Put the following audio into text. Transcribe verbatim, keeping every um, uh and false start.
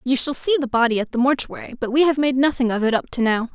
You shall see the body at the mortuary, but we have made nothing of it up to now.